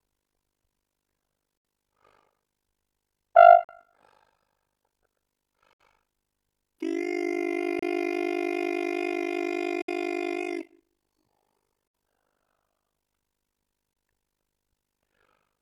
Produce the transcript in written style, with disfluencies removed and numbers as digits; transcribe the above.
(no speech)